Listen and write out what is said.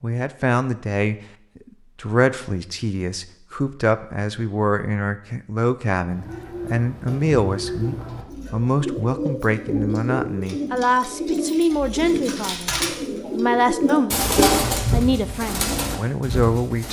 We had found the day dreadfully tedious, cooped up as we were in our low cabin, and a meal was a most welcome break in the monotony. Alas, speak to me more gently, Father. In my last moments, I need a friend. When it was over, we